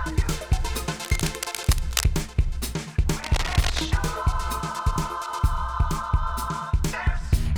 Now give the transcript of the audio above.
(no speech)